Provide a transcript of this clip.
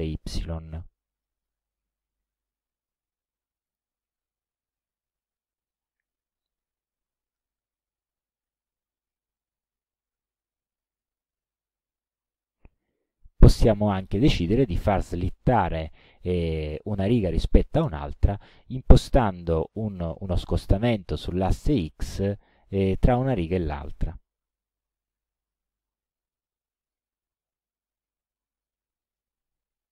y. Possiamo anche decidere di far slittare una riga rispetto a un'altra impostando uno scostamento sull'asse X tra una riga e l'altra.